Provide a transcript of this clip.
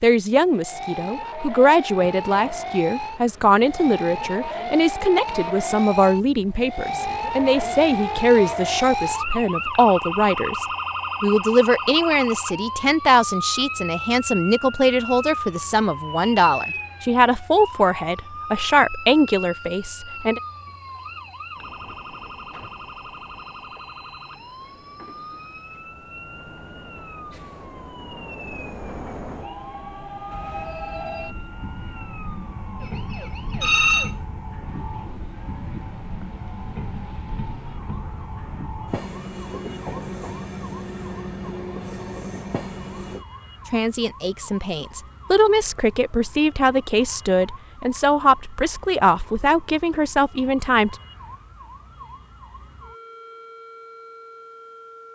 There's Young Mosquito, who graduated last year, has gone into literature, and is connected with some of our leading papers, and they say he carries the sharpest pen of all the writers. We will deliver anywhere in the city 10,000 sheets and a handsome nickel-plated holder for the sum of $1. She had a full forehead, a sharp, angular face, and transient aches and pains. Little Miss Cricket perceived how the case stood, and so hopped briskly off without giving herself even time to